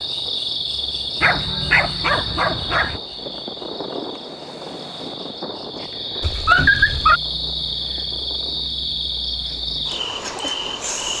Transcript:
(no speech)